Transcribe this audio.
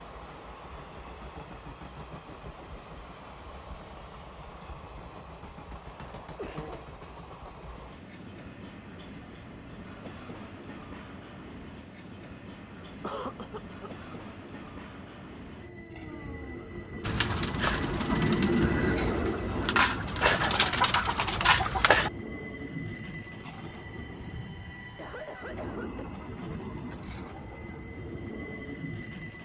(no speech)